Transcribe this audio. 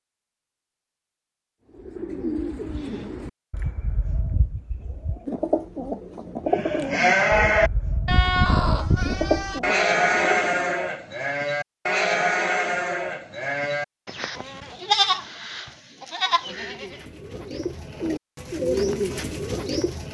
(no speech)